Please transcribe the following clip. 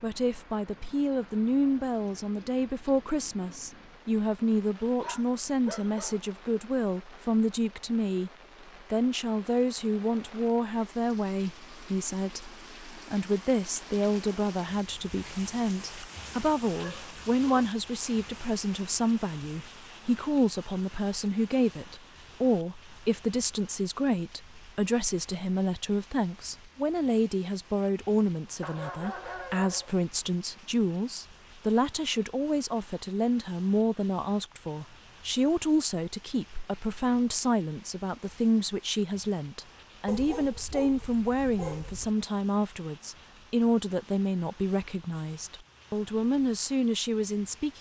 But if by the peal of the noon bells on the day before Christmas you have neither brought nor sent a message of goodwill from the Duke to me, then shall those who want war have their way," he said. And with this the elder brother had to be content. Above all, when one has received a present of some value, he calls upon the person who gave it, or, if the distance is great, addresses to him a letter of thanks. When a lady has borrowed ornaments of another, as for instance jewels, the latter should always offer to lend her more than are asked for. She ought also to keep a profound silence about the things which she has lent, and even abstain from wearing them for some time afterwards, in order that they may not be recognized. The old woman, as soon as she was in speaking